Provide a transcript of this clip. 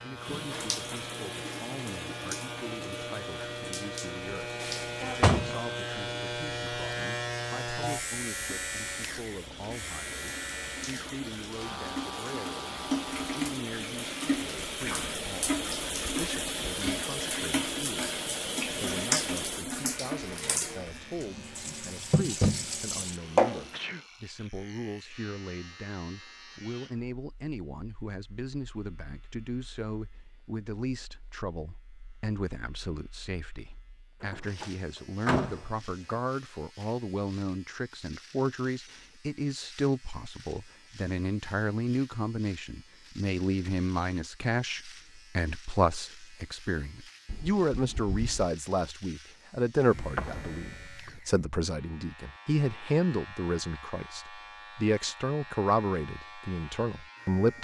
In accordance with the principle that all men are equally entitled to the use of the earth, they will solve the transportation problem by public ownership and control of all highways, including road network railroads, leaving their use equally free to all. This act will be concentrated schools. There were not less than 2,000 of them, all told, and as proof, an unknown number. The simple rules here laid down will enable anyone who has business with a bank to do so with the least trouble and with absolute safety. After he has learned the proper guard for all the well-known tricks and forgeries, it is still possible that an entirely new combination may leave him minus cash and plus experience. You were at Mr. Reside's last week, at a dinner party, I believe, said the presiding deacon. He had handled the risen Christ. The external corroborated the internal. From lip